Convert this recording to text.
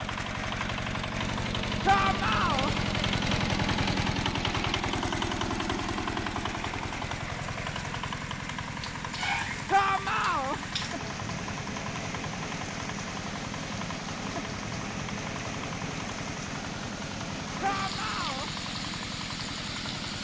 Come on! Come on! Come on!